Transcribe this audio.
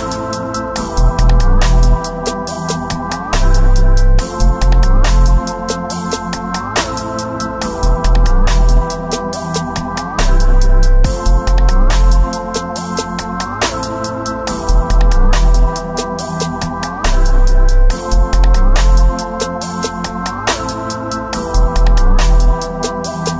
(no speech)